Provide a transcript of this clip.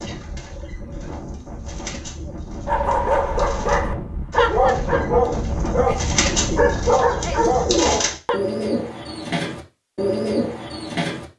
(no speech)